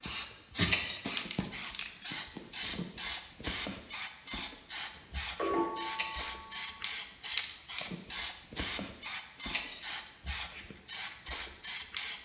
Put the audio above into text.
(no speech)